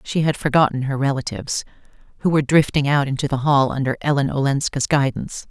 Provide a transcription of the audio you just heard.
She had forgotten her relatives, who were drifting out into the hall under Ellen Olenska's guidance.